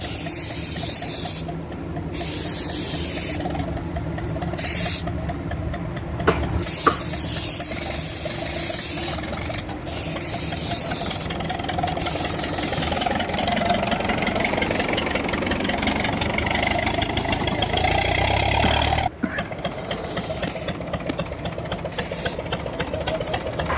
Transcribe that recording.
(no speech)